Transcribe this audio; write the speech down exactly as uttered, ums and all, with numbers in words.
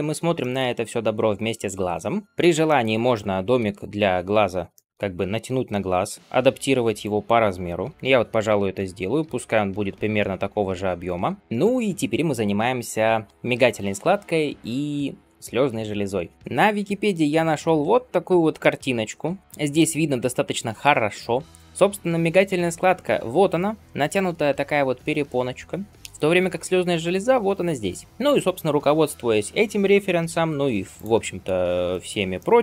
Мы смотрим на это все добро вместе с глазом. При желании можно домик для глаза как бы натянуть на глаз, адаптировать его по размеру. Я вот, пожалуй, это сделаю, пускай он будет примерно такого же объема. Ну и теперь мы занимаемся мигательной складкой и слезной железой. На Википедии я нашел вот такую вот картиночку. Здесь видно достаточно хорошо. Собственно, мигательная складка, вот она, натянутая такая вот перепоночка. В то время как слезная железа, вот она здесь. Ну и, собственно, руководствуясь этим референсом, ну и, в общем-то, всеми прочими,